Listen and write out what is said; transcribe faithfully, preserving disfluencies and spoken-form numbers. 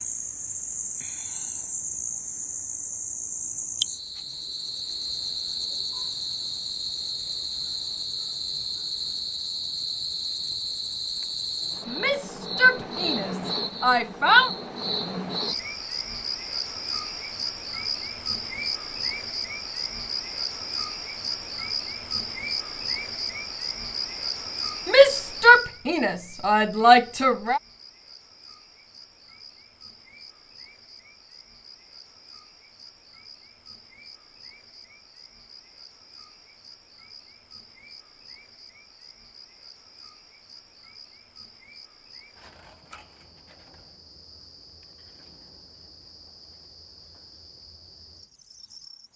Mister Penis, I found... Mister Penis, I'd like to wrap...